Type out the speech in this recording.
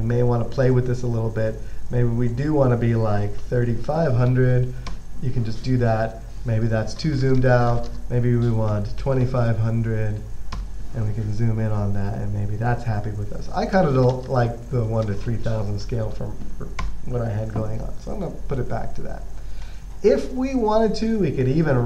You may want to play with this a little bit. Maybe we do want to be like 3500. You can just do that. Maybe that's too zoomed out. Maybe we want 2500, and we can zoom in on that, and maybe that's happy with us. I kind of don't like the 1 to 3000 scale for what I had going on, so I'm going to put it back to that. If we wanted to, we could even